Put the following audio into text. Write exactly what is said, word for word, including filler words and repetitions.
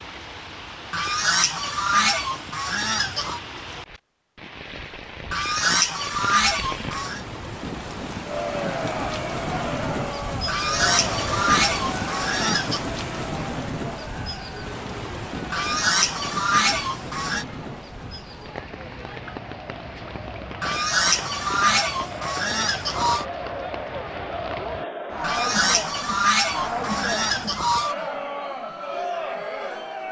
(no speech)